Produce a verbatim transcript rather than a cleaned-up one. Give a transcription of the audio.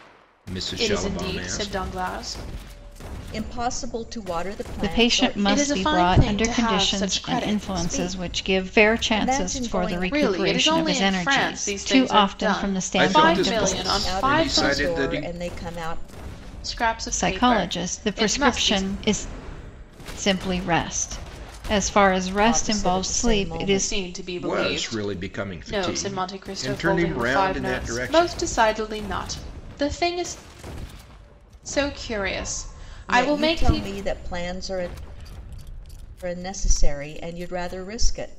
Missus It is indeed, said Danglas. Impossible to water the plant. The patient must be brought under conditions and influences which give fair chances for the recuperation of his energies. Too often from the standpoint of the and they come out scraps of psychologist, the prescription is simply rest. As far as rest involves sleep, it is seen to be believed. Was really becoming fatigued. No, said Monte Cristo, and turning round in that direction. Most decidedly not. The thing is so curious. I will make you tell me that plans are, are necessary, and you'd rather risk it.